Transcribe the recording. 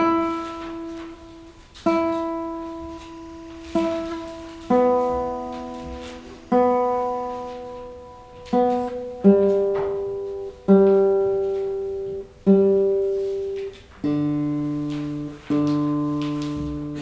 (no speech)